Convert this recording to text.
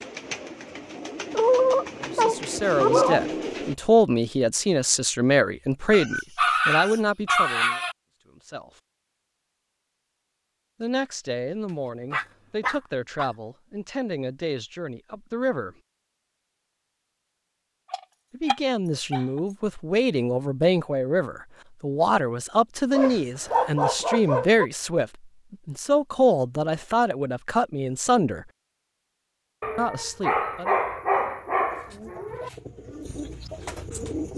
Sister Sarah was dead, and told me he had seen his sister Mary, and prayed me that I would not be troubled to himself. The next day, in the morning, they took their travel, intending a day's journey up the river. They began this remove with wading over Banquay River. The water was up to the knees, and the stream very swift, and so cold that I thought it would have cut me in sunder. Not asleep, but